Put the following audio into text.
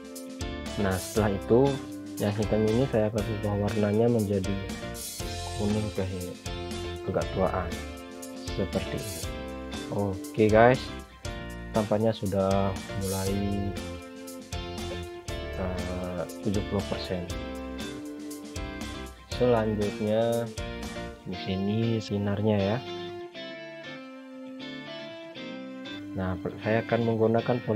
Nah setelah itu yang hitam ini saya akan ubah warnanya menjadi kuning kegatuaan seperti ini. Oke guys, tampaknya sudah mulai 70%. Selanjutnya di sini sinarnya ya. Nah saya akan menggunakan